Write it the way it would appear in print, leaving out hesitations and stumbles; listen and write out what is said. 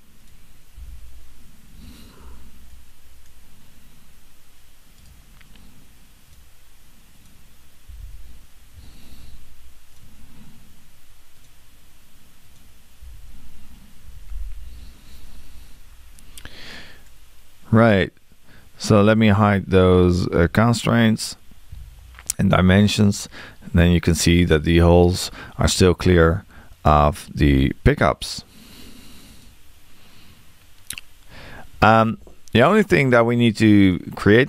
Right, so let me hide those constraints and dimensions, and then you can see that the holes are still clear of the pickups. The only thing that we need to create